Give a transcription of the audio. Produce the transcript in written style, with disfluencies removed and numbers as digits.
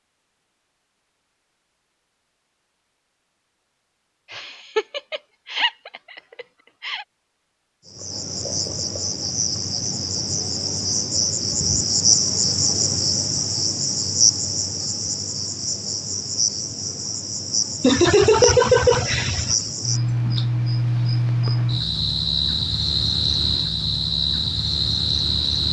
(no speech)